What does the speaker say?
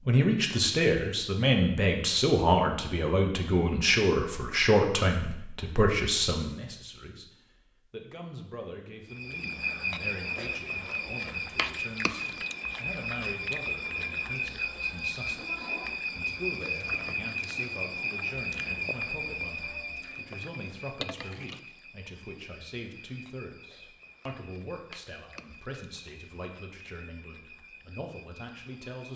When he reached the stairs the men begged so hard to be allowed to go on shore for a short time to purchase some necessaries, that Gum's brother gave them leave, in their engaging in honour to return soon. I had a married brother living at Hastings in Sussex, and to go there I began to save up for the journey out of my pocket money, which was only 3d per week, out of which I saved 2/3. Remarkable work, Stella, on the present state of light literature in England. A novel that actually tells a